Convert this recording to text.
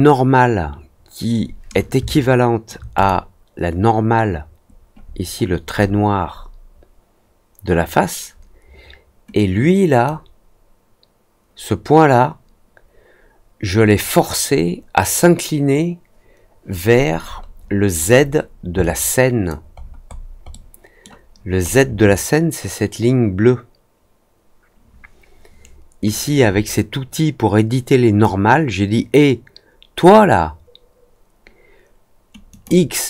normale qui est équivalente à la normale, ici le trait noir de la face, et lui là, ce point là, je l'ai forcé à s'incliner vers le Z de la scène. Le Z de la scène, c'est cette ligne bleue. Ici, avec cet outil pour éditer les normales, j'ai dit, hé, toi là, X